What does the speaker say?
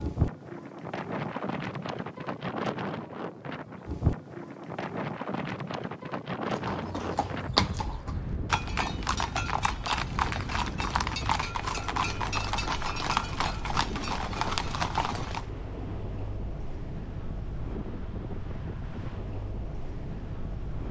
(no speech)